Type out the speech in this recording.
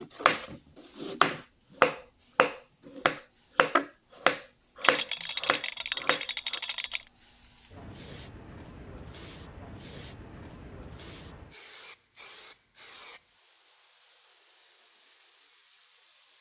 (no speech)